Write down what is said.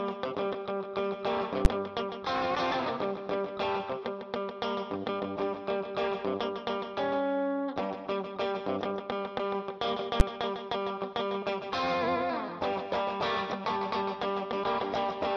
(no speech)